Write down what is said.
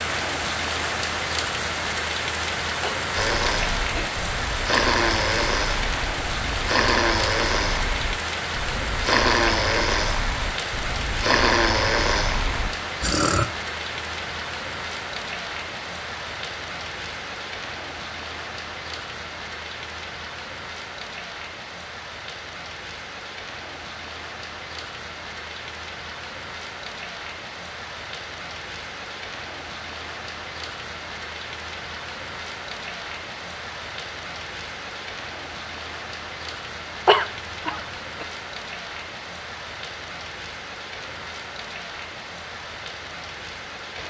(no speech)